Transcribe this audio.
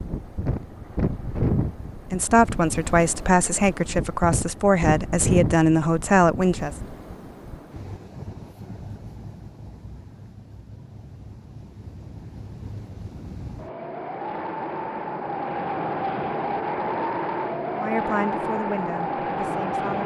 and stopped once or twice to pass his handkerchief across his forehead as he had done in the hotel at Winchester. Meyer pined before the window, the same solid